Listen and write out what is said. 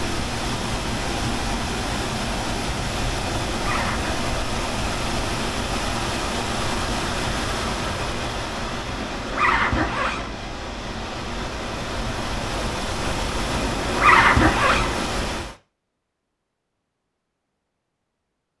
(no speech)